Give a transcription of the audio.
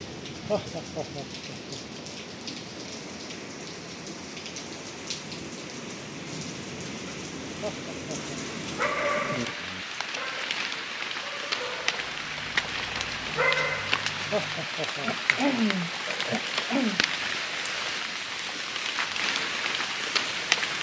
(no speech)